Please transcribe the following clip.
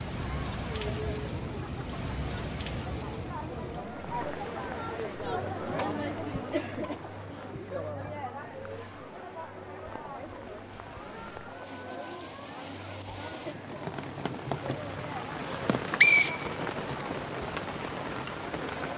(no speech)